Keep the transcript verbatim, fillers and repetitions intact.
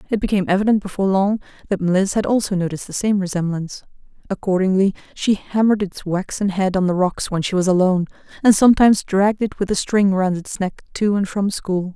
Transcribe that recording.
It became evident before long that Mliss had also noticed the same resemblance. Accordingly, she hammered its waxen head on the rocks when she was alone, and sometimes dragged it with a string round its neck to and from school.